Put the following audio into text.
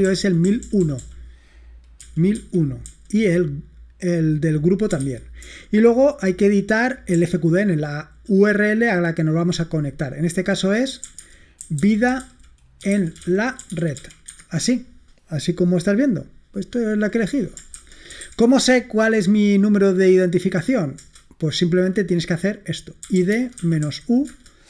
es el 1001. 1001. Y el del grupo también. Y luego hay que editar el FQDN, la URL a la que nos vamos a conectar. En este caso es vida en la red. Así como estás viendo. Esto es la que he elegido. ¿Cómo sé cuál es mi número de identificación? Pues simplemente tienes que hacer esto. ID-U